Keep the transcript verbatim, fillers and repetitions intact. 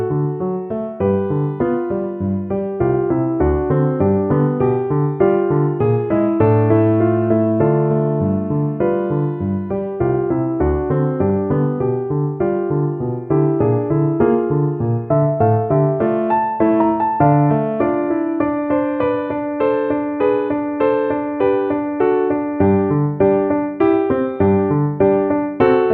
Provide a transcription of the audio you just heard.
(no speech)